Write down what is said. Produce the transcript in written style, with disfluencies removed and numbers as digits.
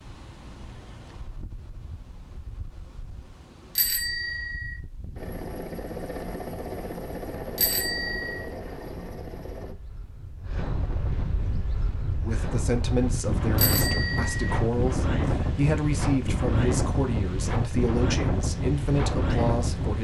With the sentiments of their master Quarles, he had received from his courtiers and theologians infinite applause for his